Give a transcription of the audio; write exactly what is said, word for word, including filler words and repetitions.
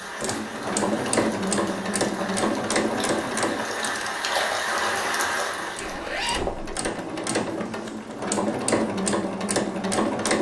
(no speech)